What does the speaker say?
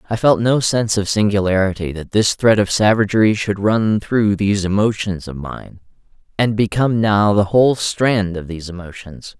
I felt no sense of singularity that this thread of savagery should run through these emotions of mine, and become now the whole strand of these emotions.